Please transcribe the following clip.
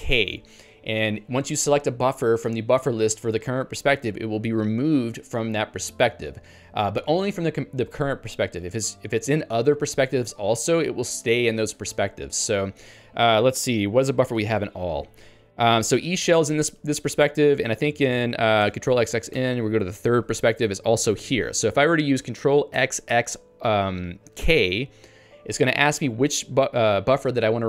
K. And once you select a buffer from the buffer list for the current perspective, it will be removed from that perspective, but only from the current perspective. If it's in other perspectives also, it will stay in those perspectives. So let's see, what is a buffer we have in all? So E shell is in this perspective, and I think in Control XXN, we go to the third perspective, is also here. So if I were to use Control XX K, it's going to ask me which buffer that I want to